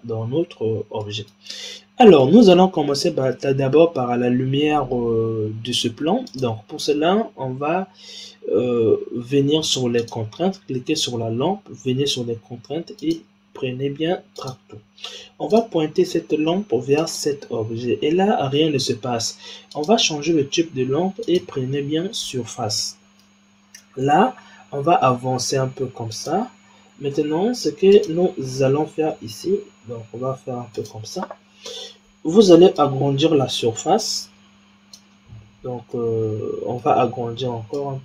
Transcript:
dans notre objet. Alors, nous allons commencer d'abord par la lumière de ce plan. Donc, pour cela, on va venir sur les contraintes, cliquer sur la lampe, venir sur les contraintes et prenez bien Track-to. On va pointer cette lampe vers cet objet et là, rien ne se passe. On va changer le type de lampe et prenez bien surface. Là, on va avancer un peu comme ça. Maintenant, ce que nous allons faire ici, donc on va faire un peu comme ça. Vous allez agrandir la surface. Donc, on va agrandir encore un peu.